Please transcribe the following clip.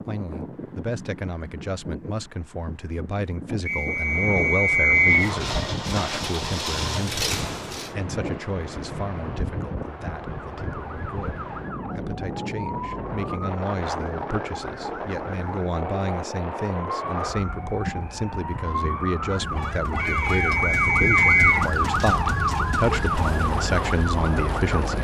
Plainly, the best economic adjustment must conform to the abiding physical and moral welfare of the user, not to a temporary impulse. And such a choice is far more difficult than that of the temporary good. Appetites change, making unwise the old purchases, yet men go on buying the same things in the same proportion simply because a readjustment that would give greater gratification requires thought, touched upon in the sections on the efficiency